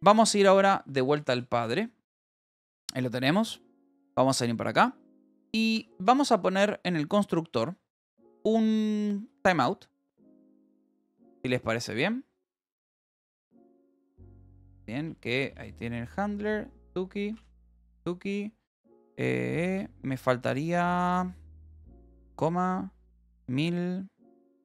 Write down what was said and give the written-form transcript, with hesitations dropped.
Vamos a ir ahora de vuelta al padre. Ahí lo tenemos. Vamos a venir para acá. Y vamos a poner en el constructor un timeout. Si les parece bien. Bien, que ahí tiene el handler. Tuki. Me faltaría... coma. 1000.